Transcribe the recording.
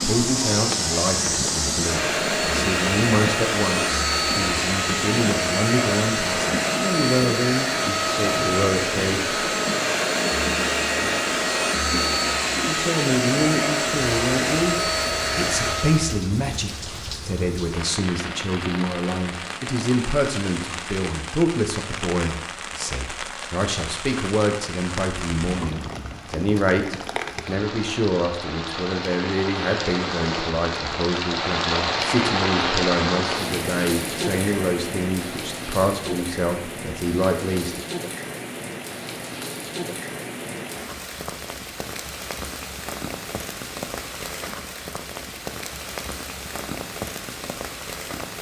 moving out and lighting in the blue, seeing almost at once he was in the beginning of an underground passage. Very well then, thought the road page. You tell me the minute you can, won't you? It's a beastly magic, said Edward as soon as the children were alone. It is impertinent of Bill and thoughtless of the boy, he said, for I shall speak a word to them both in the morning. At any rate, I could never be sure afterwards whether they really had been very polite and cordial gentlemen, sitting on his pillow most of the day, saying all those things which the part of himself that he liked least.